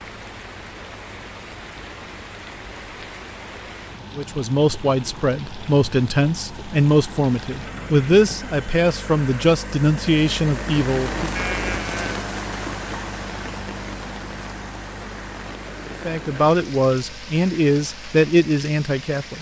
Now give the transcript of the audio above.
which was most widespread, most intense, and most formative. With this, I pass from the just denunciation of evil the fact about it was, and is, that it is anti-Catholic.